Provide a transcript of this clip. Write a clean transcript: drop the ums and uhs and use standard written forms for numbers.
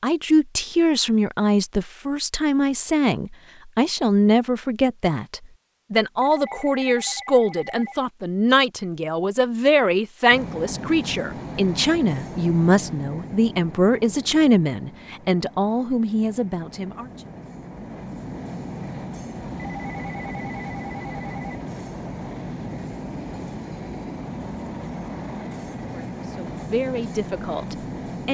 I drew tears from your eyes the first time I sang. I shall never forget that." Then all the courtiers scolded and thought the nightingale was a very thankless creature. In China, you must know, the emperor is a Chinaman, and all whom he has about him are Chinese. So very difficult.